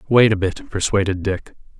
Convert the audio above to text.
Wait a bit, persuaded Dick.